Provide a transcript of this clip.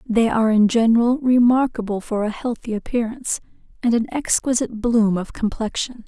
They are in general remarkable for a healthy appearance and an exquisite bloom of complexion.